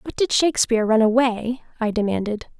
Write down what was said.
But did Shakespeare run away? I demanded.